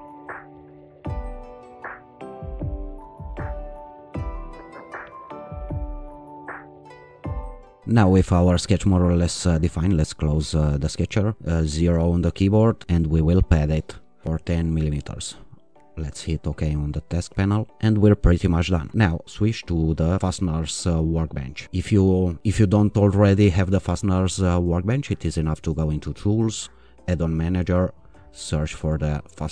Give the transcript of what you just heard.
Now with our sketch more or less defined, let's close the sketcher, 0 on the keyboard, and we will pad it for 10 mm. Let's hit OK on the task panel, and we're pretty much done. Now switch to the fasteners workbench. If you don't already have the fasteners workbench, it is enough to go into Tools, Add-on Manager, search for the